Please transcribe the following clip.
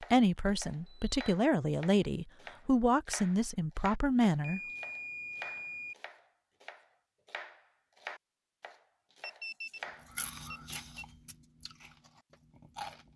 Any person, particularly a lady, who walks in this improper manner